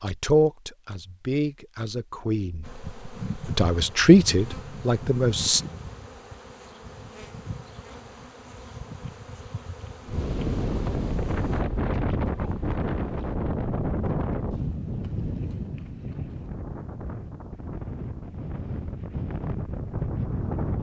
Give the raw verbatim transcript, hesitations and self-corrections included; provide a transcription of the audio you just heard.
I talked as big as a queen, but I was treated like the most